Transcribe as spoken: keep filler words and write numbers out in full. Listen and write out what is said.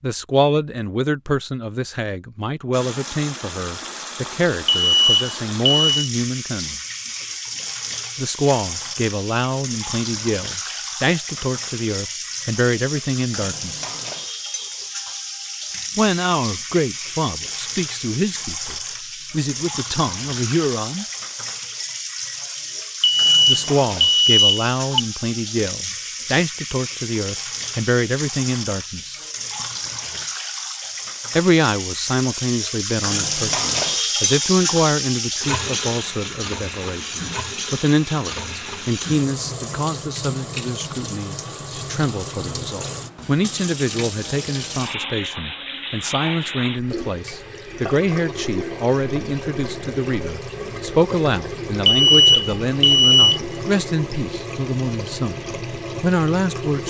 The squalid and withered person of this hag might well have obtained for her the character of possessing more than human cunning. The squaw gave a loud and plaintive yell, dashed the torch to the earth, and buried everything in darkness. When our great father speaks to his people, is it with the tongue of a Huron? The squaw gave a loud and plaintive yell, dashed the torch to the earth, and buried everything in darkness. Every eye was simultaneously bent on this person, as if to inquire into the truth or falsehood of the declaration, with an intelligence and keenness that caused the subject of their scrutiny to tremble for the result. When each individual had taken his proper station, and silence reigned in the place, the gray-haired chief, already introduced to the reader, spoke aloud in the language of the Lenni Lenape. Rest in peace till the morning sun. When our last words